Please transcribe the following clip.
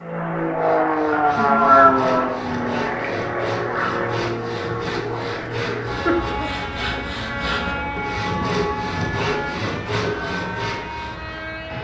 (no speech)